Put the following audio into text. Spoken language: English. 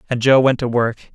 and Joe went to work.